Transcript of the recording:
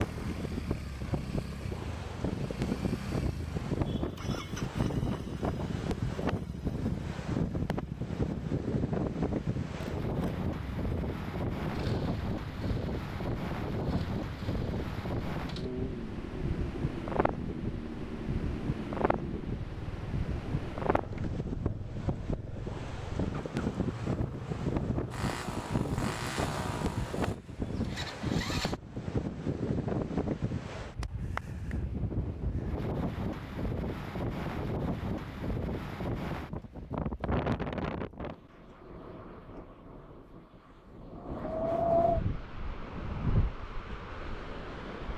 (no speech)